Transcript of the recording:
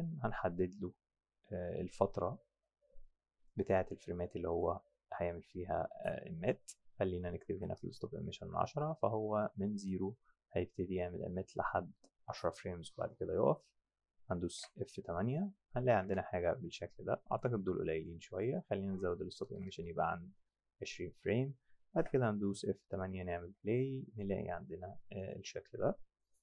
هنحدد له الفترة بتاعة الفريمات اللي هو هيعمل فيها إمات. خلينا نكتب هنا في الستوب إيميشن من 10، فهو من 0 هيبتدي يعمل إمات لحد 10 فريمز وبعد كده يقف. هندوس F8 هنلاقي عندنا حاجة بالشكل ده. أعتقد دول قليلين شوية، خلينا نزود الستوب إيميشن يبقى عند 20 فريم. بعد كده هندوس F8 نعمل بلاي، نلاقي عندنا الشكل ده.